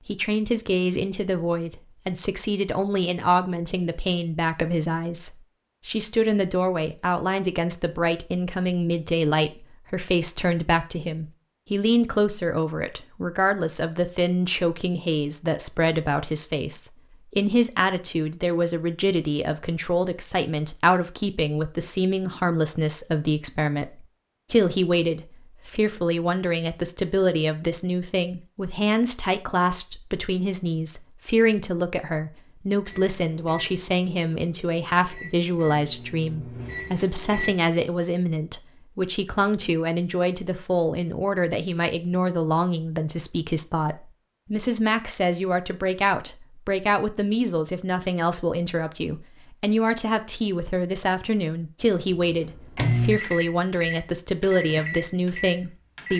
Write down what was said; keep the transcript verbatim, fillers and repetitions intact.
He trained his gaze into the void and succeeded only in augmenting the pain back of his eyes. She stood in the doorway, outlined against the bright incoming midday light, her face turned back to him. He leaned closer over it, regardless of the thin, choking haze that spread about his face. In his attitude there was a rigidity of controlled excitement out of keeping with the seeming harmlessness of the experiment. Still he waited, fearfully wondering at the stability of this new thing. With hands tight clasped between his knees, fearing to look at her, Noakes listened while she sang him into a half-visualized dream, as obsessing as it was imminent, which he clung to and enjoyed to the full in order that he might ignore the longing than to speak his thought. "Missus Max says you are to break out. Break out with the measles if nothing else will interrupt you. And you are to have tea with her this afternoon." Till he waited, fearfully wondering at the stability of this new thing.